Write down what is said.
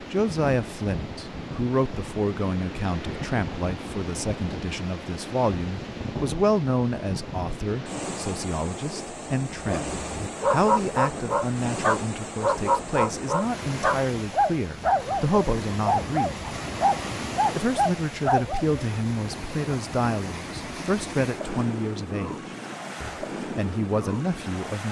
Josiah Flint, who wrote the foregoing account of tramp life for the second edition of this volume, was well known as author, sociologist, and tramp. How the act of unnatural intercourse takes place is not entirely clear. The hobos are not agreed. The first literature that appealed to him was Plato's Dialogues, first read at 20 years of age, and he was a nephew of